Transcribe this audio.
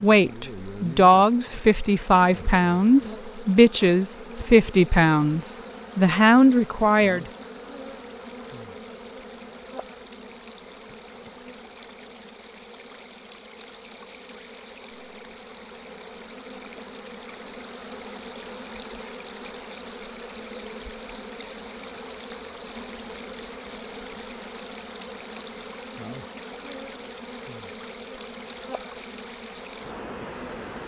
Weight: dogs 55 pounds, bitches 50 pounds. The hound required.